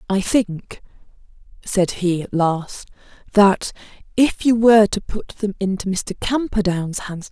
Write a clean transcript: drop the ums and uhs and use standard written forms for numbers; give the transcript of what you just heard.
"I think," said he at last, "that if you were to put them into Mr. Camperdown's hands—"